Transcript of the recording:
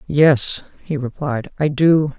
"Yes," he replied, "I do."